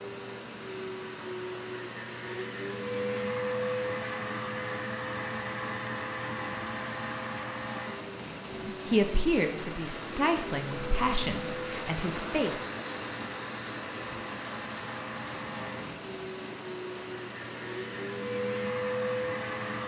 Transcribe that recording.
He appeared to be stifling with passion, and his face